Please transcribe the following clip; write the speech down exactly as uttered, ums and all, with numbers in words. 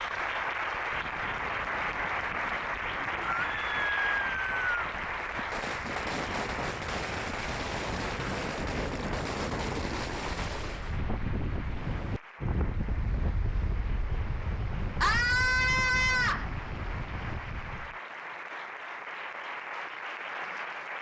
(no speech)